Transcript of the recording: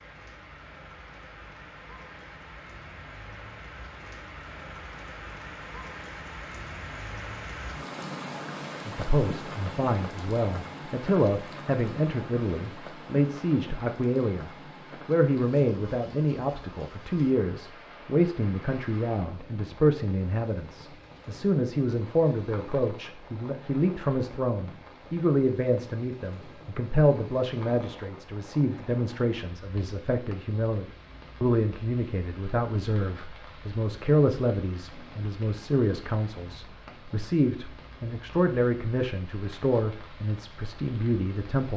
The post confined as well, Attila, having entered Italy, laid siege to Aquileia, where he remained without any obstacle for 2 years, wasting the country round and dispersing the inhabitants. As soon as he was informed of their approach, he leaped from his throne, eagerly advanced to meet them, and compelled the blushing magistrates to receive the demonstrations of his affected humility. Julian communicated without reserve his most careless levities and his most serious counsels, received an extraordinary commission to restore in its pristine beauty the temple